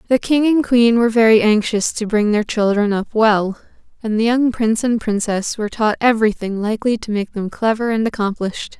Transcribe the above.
The king and queen were very anxious to bring their children up well, and the young prince and princess were taught everything likely to make them clever and accomplished.